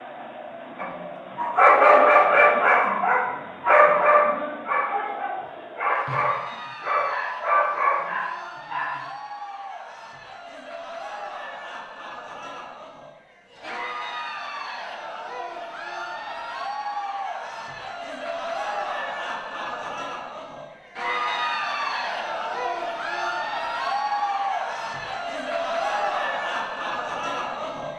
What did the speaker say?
(no speech)